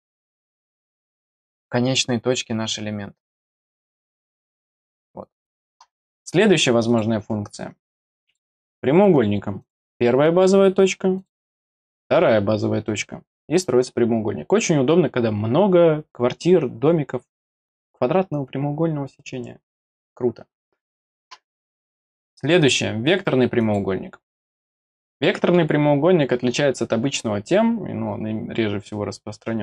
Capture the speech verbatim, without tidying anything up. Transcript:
конечной точке наш элемент. Вот. Следующая возможная функция. Прямоугольником. Первая базовая точка, вторая базовая точка. И строится прямоугольник. Очень удобно, когда много квартир, домиков, квадратного прямоугольного сечения. Круто. Следующее. Векторный прямоугольник. Векторный прямоугольник отличается от обычного тем, ну, он реже всего распространен.